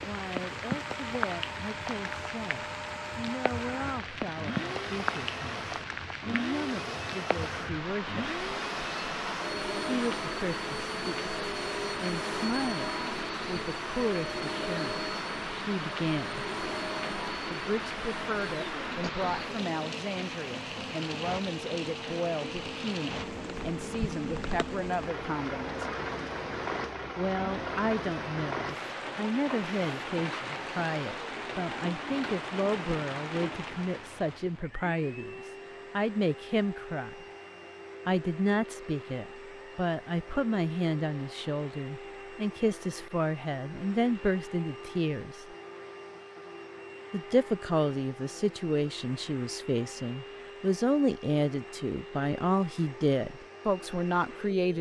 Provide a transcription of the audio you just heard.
Why, as to that, I can't say. You know, we're all solid speakers here, and none of us deserve to be worshipped. He was the first to speak, and smiling with the coolest assurance, he began. The Greeks preferred it when brought from Alexandria, and the Romans ate it boiled with cumin and seasoned with pepper and other condiments. Well, I don't know. I never had occasion to try it, but I think if Lowborough were to commit such improprieties, I'd make him cry. I did not speak it, but I put my hand on his shoulder and kissed his forehead and then burst into tears. The difficulty of the situation she was facing was only added to by all he did. Folks were not created